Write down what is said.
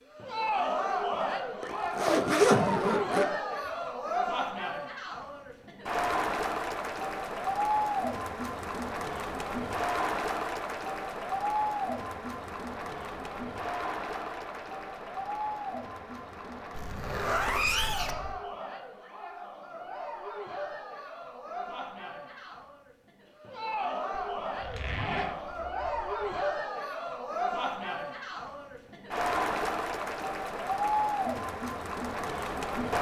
(no speech)